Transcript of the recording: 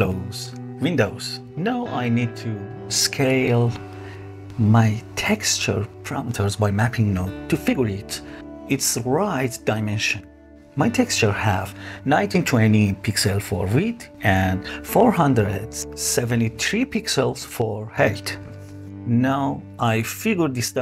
Close Windows. Now I need to scale my texture parameters by mapping node to figure its right dimension. My texture have 1920 pixels for width and 473 pixels for height. Now I figure this